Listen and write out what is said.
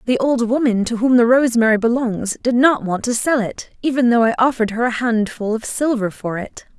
The old woman to whom the rosemary belongs did not want to sell it, even though I offered her a handful of silver for it.